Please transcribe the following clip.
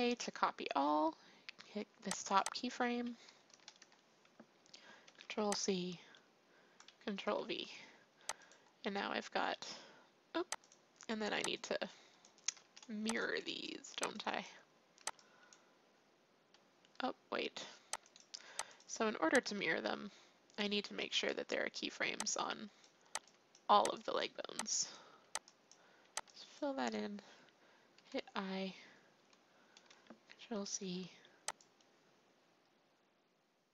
To copy all, hit this top keyframe, Control C, Control V, and now I've got, oh, and then I need to mirror these, don't I? Oh, wait. So in order to mirror them, I need to make sure that there are keyframes on all of the leg bones. Let's fill that in, hit I, Control C,